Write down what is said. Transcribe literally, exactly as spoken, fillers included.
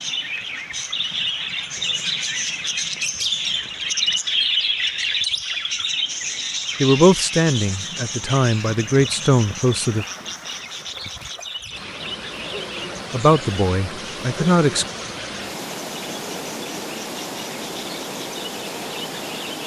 They were both standing at the time by the great stone close to the... About the boy, I could not explain.